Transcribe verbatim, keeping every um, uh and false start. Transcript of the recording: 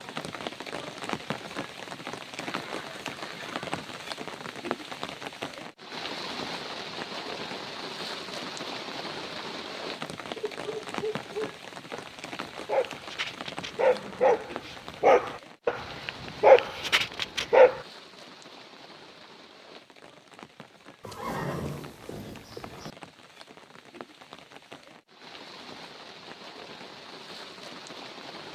(no speech)